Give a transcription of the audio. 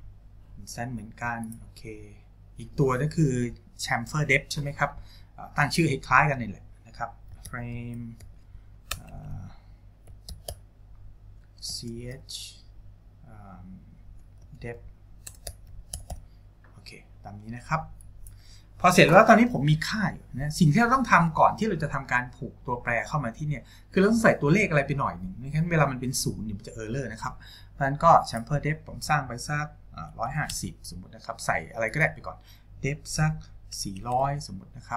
สั้นเหมือนกันโอเคอีกตัวก็คือ chamfer depth ใช่ไหมครับตั้งชื่อให้คล้ายกันนี่แหละนะครับ frame ch depth โอเคตามนี้นะครับพอเสร็จแล้วตอนนี้ผมมีค่าอยู่นะสิ่งที่เราต้องทำก่อนที่เราจะทำการผูกตัวแปรเข้ามาที่เนี่ยคือเราต้องใส่ตัวเลขอะไรไปหน่อยหนึ่งไม่งั้นเวลามันเป็น0เนี่ยมันจะ error นะครับเพราะฉะนั้นก็ chamfer depth ผมสร้างไปสัก150สมมตินะครับใส่อะไรก็ได้ไปก่อน depth สัก400สมมตินะครับ